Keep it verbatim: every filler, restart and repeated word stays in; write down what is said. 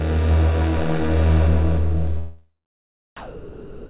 (no speech)